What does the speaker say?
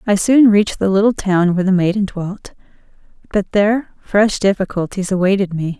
I soon reached the little town where the maiden dwelt, but there fresh difficulties awaited me.